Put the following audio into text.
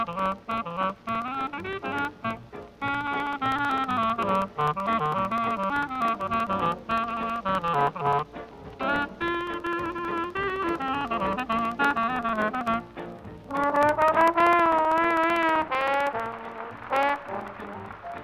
(no speech)